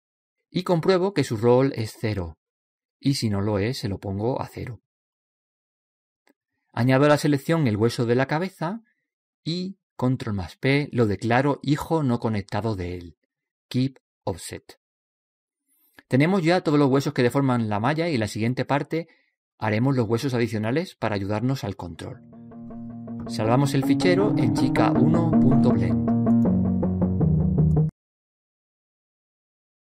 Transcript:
Y compruebo que su rol es 0. Y si no lo es, se lo pongo a 0. Añado a la selección el hueso de la cabeza y Ctrl+P lo declaro hijo no conectado de él. Keep Offset. Tenemos ya todos los huesos que deforman la malla y en la siguiente parte haremos los huesos adicionales para ayudarnos al control. Salvamos el fichero en chica1.blend.